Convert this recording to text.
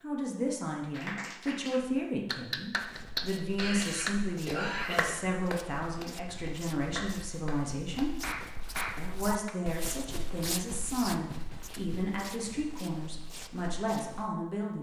How does this idea fit your theory, Kitty? That Venus is simply the Earth plus several thousand extra generations of civilization? Or was there such a thing as a sun, even at the street corners, much less on a building?